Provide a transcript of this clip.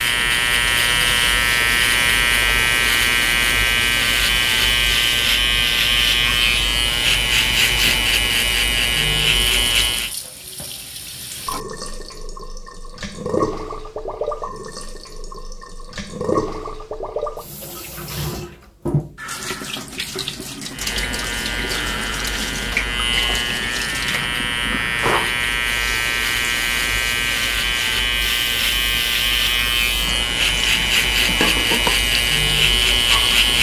(no speech)